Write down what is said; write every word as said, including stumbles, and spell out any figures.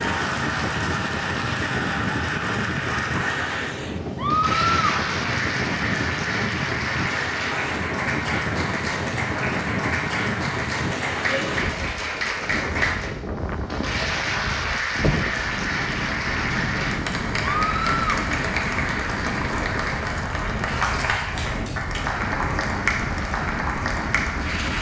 (no speech)